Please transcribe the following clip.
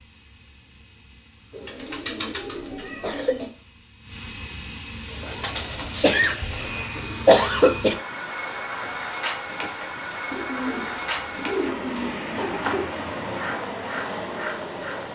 (no speech)